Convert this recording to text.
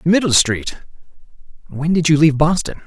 Middle Street. When did you leave Boston?